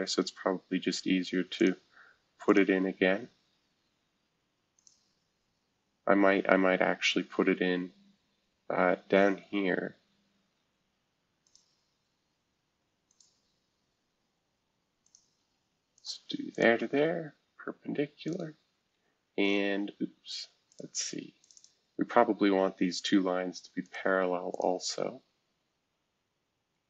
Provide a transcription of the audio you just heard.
So it's probably just easier to put it in again. I might actually put it in down here. Let's do there to there, perpendicular, and oops, let's see. We probably want these two lines to be parallel also.